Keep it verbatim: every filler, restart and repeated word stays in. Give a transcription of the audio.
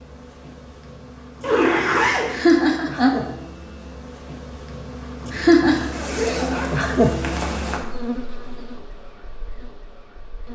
(no speech)